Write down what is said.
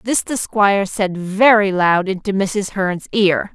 This the squire said very loud into Mrs. Hearn's ear.